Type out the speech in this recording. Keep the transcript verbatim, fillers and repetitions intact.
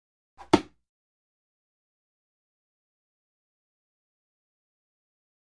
(no speech)